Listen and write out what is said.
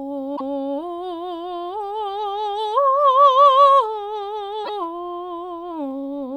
(no speech)